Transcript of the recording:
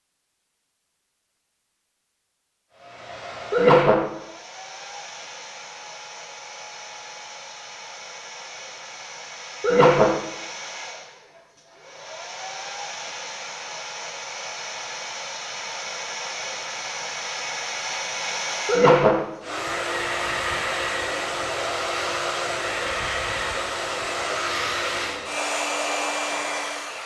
(no speech)